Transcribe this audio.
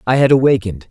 I had awakened,